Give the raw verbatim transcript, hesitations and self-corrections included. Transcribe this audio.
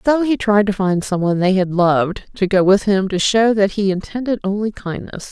though he tried to find someone they had loved to go with him to show that he intended only kindness.